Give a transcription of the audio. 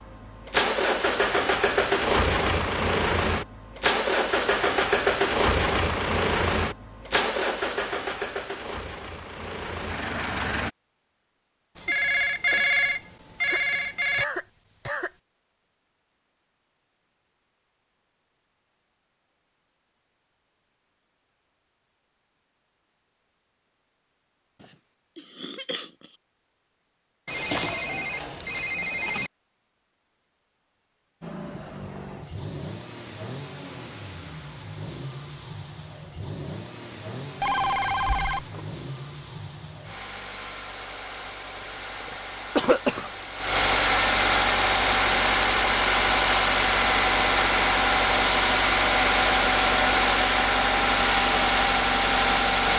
(no speech)